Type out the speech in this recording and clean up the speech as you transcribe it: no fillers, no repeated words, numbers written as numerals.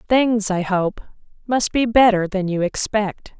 Things, I hope, must be better than you expect.